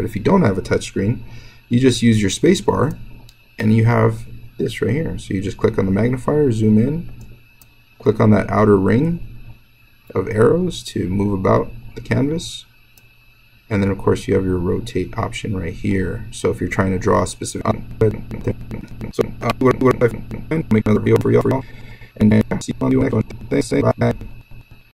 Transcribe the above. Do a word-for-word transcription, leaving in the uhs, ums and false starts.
But if you don't have a touchscreen, you just use your space bar and you have this right here. So you just click on the magnifier, zoom in, click on that outer ring of arrows to move about the canvas, and then of course you have your rotate option right here. So if you're trying to draw a specific, so uh, make another video for y'all, and then see you on the next one.